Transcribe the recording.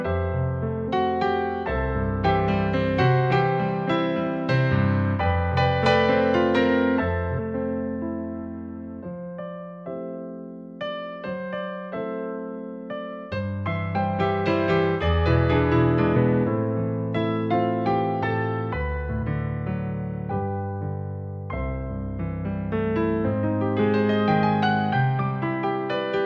(no speech)